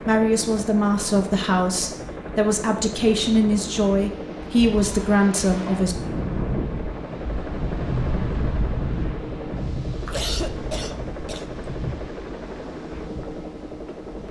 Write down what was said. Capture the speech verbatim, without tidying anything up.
Marius was the master of the house. There was abdication in his joy. He was the grandson of his...